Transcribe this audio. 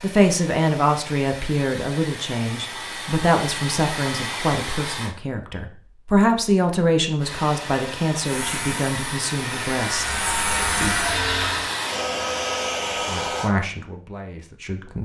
The face of Anne of Austria appeared a little changed, but that was from sufferings of quite a personal character. Perhaps the alteration was caused by the cancer which had begun to consume her breast. Flash into a blaze that should